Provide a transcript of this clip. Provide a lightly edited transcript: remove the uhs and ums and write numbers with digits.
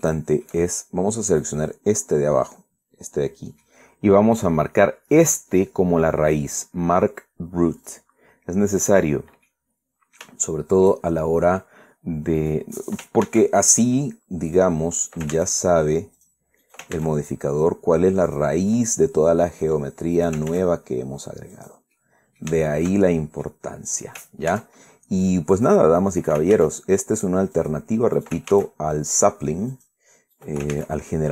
importante es, vamos a seleccionar este de abajo, este de aquí, y vamos a marcar este como la raíz, mark root. Es necesario, sobre todo a la hora de, porque así, digamos, ya sabe el modificador cuál es la raíz de toda la geometría nueva que hemos agregado. De ahí la importancia, ¿ya? Y pues nada, damas y caballeros, esta es una alternativa, repito, al sapling, al generador.